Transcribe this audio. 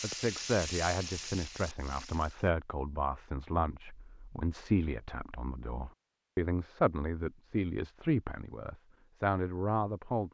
At 6:30 I had just finished dressing after my third cold bath since lunch, when Celia tapped on the door, feeling suddenly that Celia's threepennyworth sounded rather paltry.